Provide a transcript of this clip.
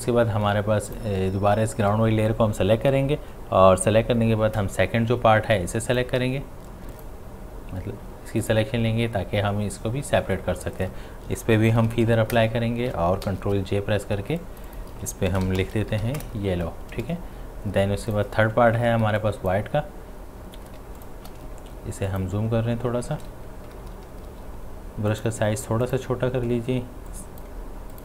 उसके बाद हमारे पास दोबारा इस ग्राउंड वाली लेयर को हम सेलेक्ट करेंगे और सेलेक्ट करने के बाद हम सेकंड जो पार्ट है इसे सेलेक्ट करेंगे, मतलब इसकी सिलेक्शन लेंगे ताकि हम इसको भी सेपरेट कर सकें। इस पर भी हम फीदर अप्लाई करेंगे और कंट्रोल जे प्रेस करके इस पर हम लिख देते हैं येलो, ठीक है। देन उसके बाद थर्ड पार्ट है हमारे पास वाइट का, इसे हम जूम कर रहे हैं थोड़ा सा, ब्रश का साइज़ थोड़ा सा छोटा कर लीजिए